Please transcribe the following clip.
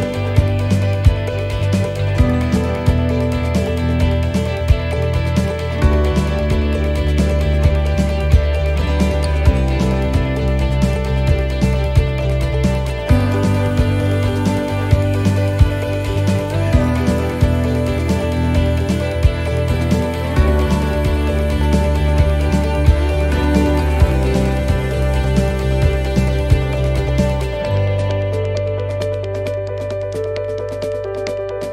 (no speech)